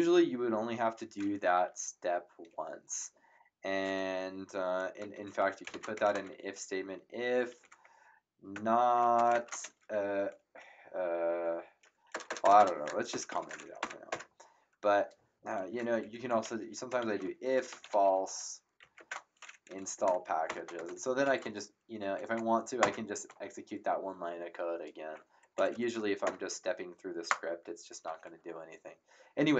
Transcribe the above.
Usually you would only have to do that step once. And in fact, you could put that in an if statement. If not, well, I don't know. Let's just comment it out for now. But, you know, you can also, sometimes I do if false install packages. So then I can just, you know, if I want to, I can just execute that one line of code again. But usually if I'm just stepping through the script, it's just not going to do anything. Anyway.